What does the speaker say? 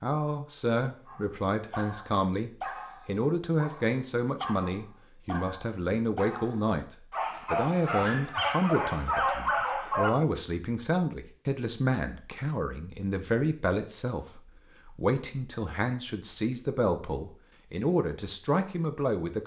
"Ah, sir," replied Hans calmly, "in order to have gained so much money, you must have lain awake all night. But I have earned 100 times that amount, while I was sleeping soundly." Headless Man, cowering in the very bell itself, waiting till Hans should seize the bell pull, in order to strike him a blow with the